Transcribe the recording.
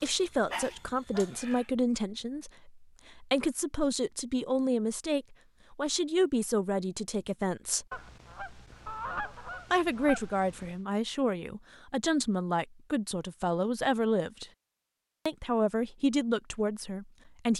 If she felt such confidence in my good intentions, and could suppose it to be only a mistake, why should you be so ready to take offense? I have a great regard for him, I assure you. A gentleman-like, good sort of fellow as ever lived. At length, however, he did look towards her, and